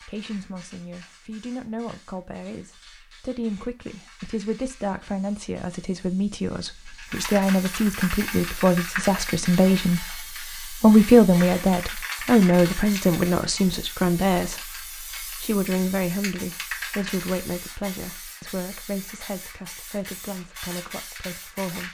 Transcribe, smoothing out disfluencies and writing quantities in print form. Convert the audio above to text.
Patience, monseigneur, for you do not know what Colbert is. Study him quickly. It is with this dark financier as it is with meteors, which the eye never sees completely before his disastrous invasion. When we feel them, we are dead. Oh no, the President would not assume such grand airs. She would ring very humbly, then she would wait like a pleasure. His work raised his head to cast a furtive glance upon a clock placed before him.